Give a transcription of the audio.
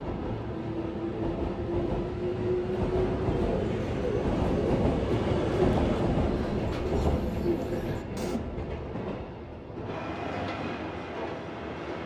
(no speech)